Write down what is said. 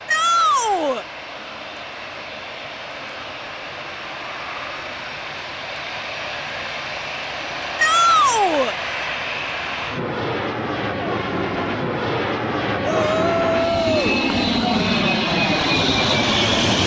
No! No!